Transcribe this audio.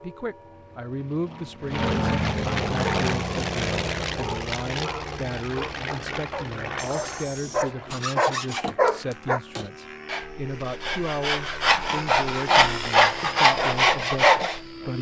Be quick. I removed the spring bracing, contactor, and the line, battery, and inspecting unit all scattered through the financial district. Set the instruments. In about 2 hours, things were working again, just not like a book, but